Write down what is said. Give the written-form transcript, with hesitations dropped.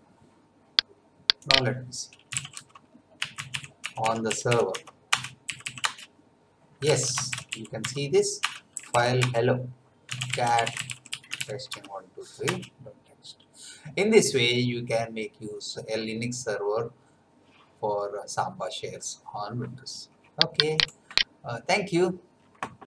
Now let me see on the server. Yes, you can see this file hello cat testing123.txt. In this way, you can make use a Linux server for Samba shares on Windows. Okay, thank you.